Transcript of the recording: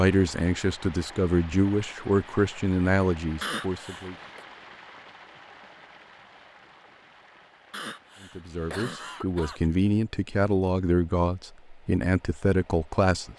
Writers anxious to discover Jewish or Christian analogies forcibly observers, it was convenient to catalog their gods in antithetical classes.